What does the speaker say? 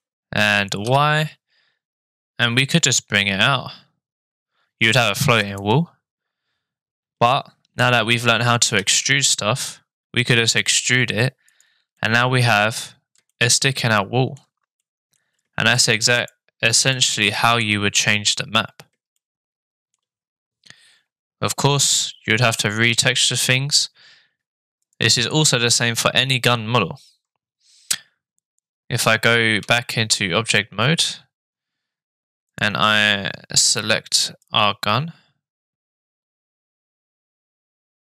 and Y, and we could just bring it out. You would have a floating wall. But now that we've learned how to extrude stuff, we could just extrude it, and now we have a sticking out wall. And that's essentially how you would change the map. Of course, you would have to retexture things. This is also the same for any gun model. If I go back into object mode and I select our gun,